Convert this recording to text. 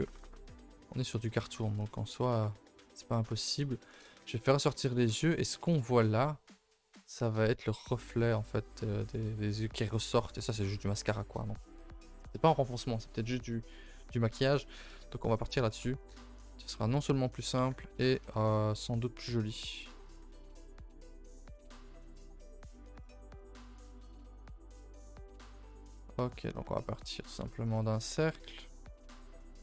On est sur du cartoon, donc en soi, c'est pas impossible. Je vais faire ressortir les yeux, et ce qu'on voit là, ça va être le reflet en fait des yeux qui ressortent, et ça c'est juste du mascara quoi. Non, c'est pas un renforcement, c'est peut-être juste du maquillage. Donc on va partir là-dessus. Ce sera non seulement plus simple, et sans doute plus joli. Ok, donc on va partir tout simplement d'un cercle.